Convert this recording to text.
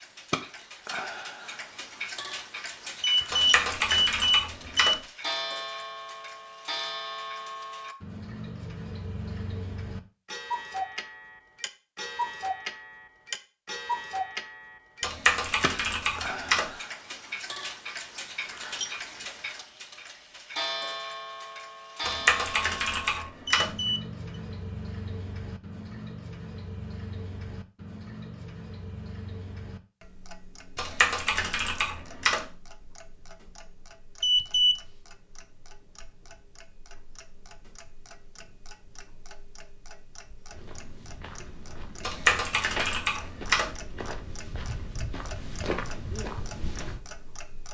(no speech)